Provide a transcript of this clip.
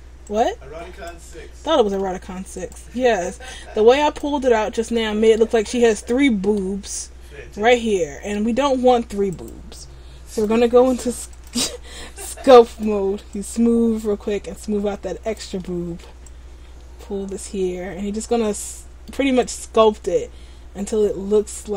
What? Eroticon 6. Thought it was Eroticon 6. Yes. The way I pulled it out just now made it look like she has 3 boobs right here. And we don't want 3 boobs. So we're going to go into sculpt mode. You smooth real quick and smooth out that extra boob. Pull this here. And you're just going to pretty much sculpt it until it looks like